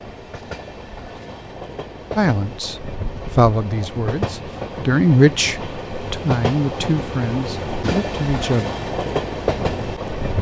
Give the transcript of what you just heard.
Silence followed these words, during which time the two friends looked at each other.